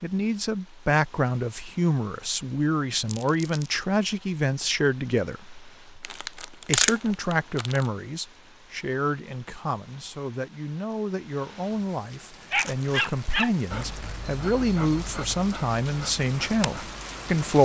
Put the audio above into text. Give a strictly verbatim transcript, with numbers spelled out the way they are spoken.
It needs a background of humorous, wearisome, or even tragic events shared together. A certain tract of memories shared in common, so that you know that your own life and your companions have really moved for some time in the same channel. Can flow